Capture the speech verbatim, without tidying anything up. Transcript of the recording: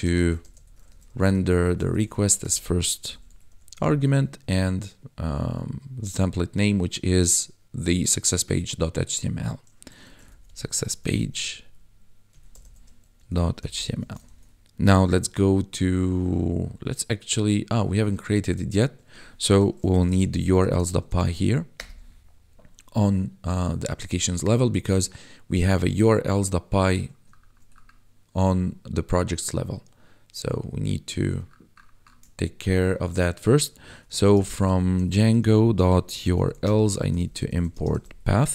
to render the request as first argument and um, the template name, which is the success page dot H T M L. Success page dot H T M L. Now let's go to, let's actually, ah, we haven't created it yet. So we'll need the U R Ls.py here on uh, the applications level, because we have a U R Ls.py on the projects level. So we need to take care of that first. So from Django.urls, I need to import path.